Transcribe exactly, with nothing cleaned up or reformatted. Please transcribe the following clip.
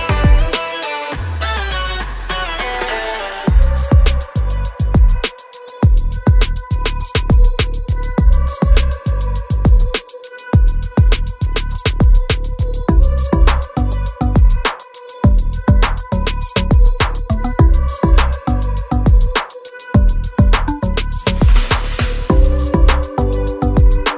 (no speech)